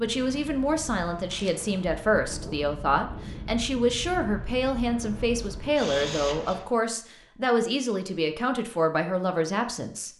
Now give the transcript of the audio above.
But she was even more silent than she had seemed at first, Theo thought, and she was sure her pale, handsome face was paler, though, of course, that was easily to be accounted for by her lover's absence.